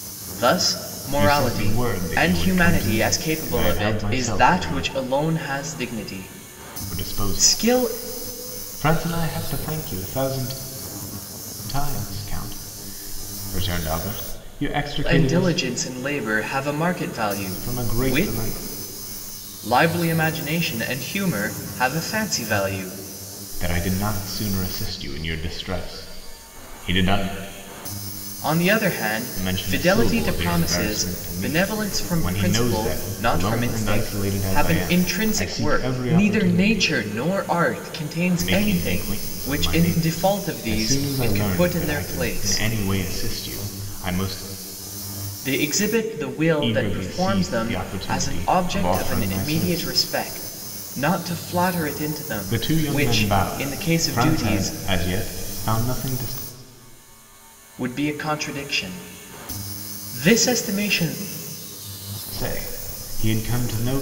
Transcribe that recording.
Thus, morality, and humanity as capable of it, is that which alone has dignity. Skill... Franz and I have to thank you 1,000 times, Count, returned Albert. You extricated and diligence and labor have a market value. From a great wit, lively imagination, and humor have a fancy value. That I did not sooner assist you in your distress. He did not... On the other hand, fidelity to promises, benevolence from principle, not from instinct, have an intrinsic worth. Neither nature nor art contains anything which, in default of these, it can put in their place. In any way assist you, I must... They exhibit the will that performs them as an object of an immediate respect, not to flatter it into them, which, in the case of duties, as yet, found nothing to would be a contradiction. This estimation... Say, he had come to know